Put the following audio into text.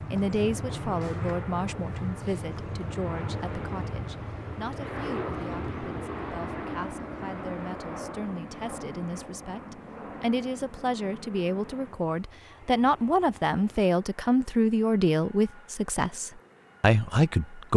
In the days which followed Lord Marshmoreton's visit to George at the cottage, not a few of the occupants of Belpher Castle had their mettle sternly tested in this respect, and it is a pleasure to be able to record that not one of them failed to come through the ordeal with success. I could